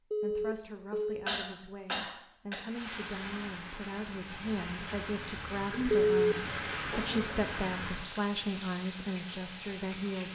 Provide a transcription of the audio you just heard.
and thrust her roughly out of his way, and coming to Diana put out his hand as if to grasp her own, but she stepped back with flashing eyes and a gesture that healed